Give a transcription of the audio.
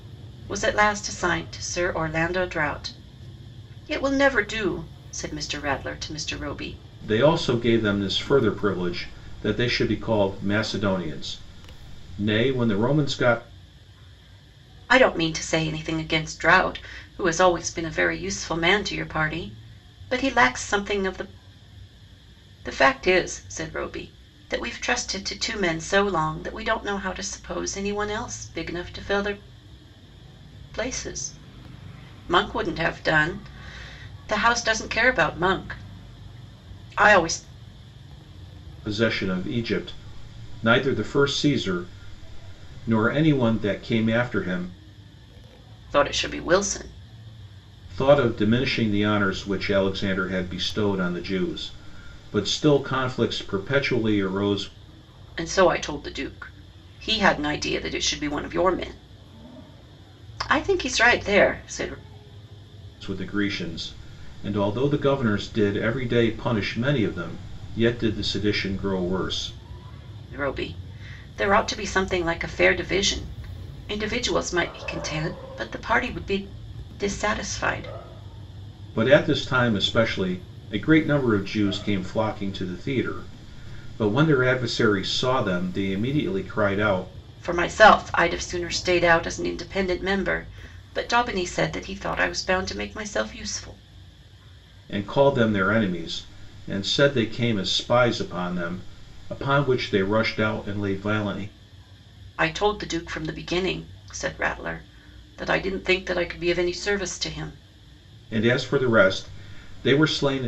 was at last assigned to Sir Orlando Drought. "It will never do," said Mr. Ratler to Mr. Roby. They also gave them this further privilege, that they should be called Macedonians. Nay, when the Romans got... I don't mean to say anything against Drought, who has always been a very useful man to your party, but he lacks something of the... The fact is, said Roby, that we've trusted to 2 men so long that we don't know how to suppose any one else big enough to fill their places. Monk wouldn't have done. The house doesn't care about Monk. I always... possession of Egypt, neither the first Caesar nor anyone that came after him thought it should be Wilson. Thought of diminishing the honors which Alexander had bestowed on the Jews, but still conflicts perpetually arose. And so I told the Duke. He had an idea that it should be one of your men. I think he's right there, said with the Grecians, and although the governors did every day punish many of them, yet did the sedition grow worse. Roby, there ought to be something like a fair division. Individuals might be content, but the party would be dissatisfied. But at this time especially, a great number of Jews came flocking to the theater. But when their adversaries saw them, they immediately cried out, For myself, I'd have sooner stayed out as an independent member, but Daubeny said that he thought I was bound to make myself useful. And called them their enemies, and said they came as spies upon them, upon which they rushed out and laid violently. I told the Duke from the beginning, said Ratler, that I didn't think that I could be of any service to him. And as for the rest, they were slain